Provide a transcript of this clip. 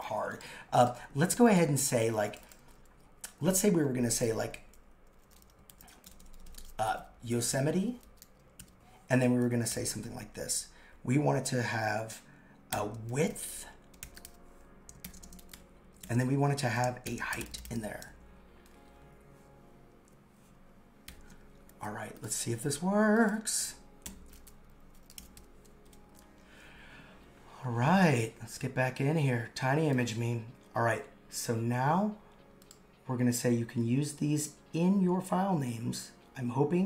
hard. Let's go ahead and say, like, let's say we were going to say, like, Yosemite, and then we were going to say something like this. We wanted to have a width, and then we wanted to have a height in there. All right, let's see if this works. All right, let's get back in here. Tiny image me. All right, so now we're going to say you can use these in your file names. I'm hoping